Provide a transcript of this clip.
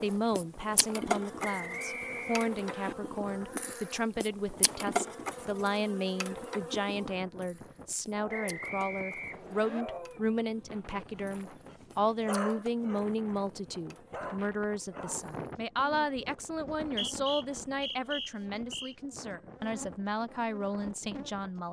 They moan, passing upon the clouds, horned and capricorned, the trumpeted with the tusk, the lion-maned, the giant-antlered, snouter and crawler, rodent, ruminant, and pachyderm, all their moving, moaning multitude, murderers of the sun. May Allah, the Excellent One, your soul this night ever tremendously conserve. Honors of Malachi Roland St. John Mullen.